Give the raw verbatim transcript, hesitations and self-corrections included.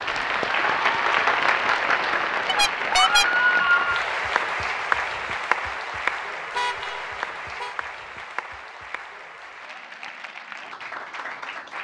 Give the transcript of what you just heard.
(no speech)